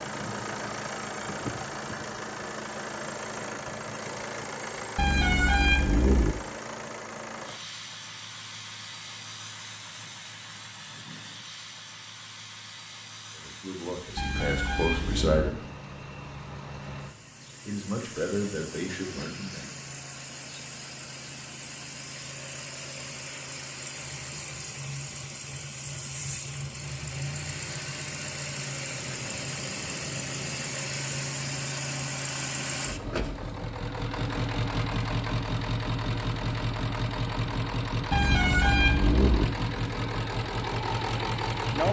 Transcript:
Good luck as he passed close beside him. It is much better that they should learn from them.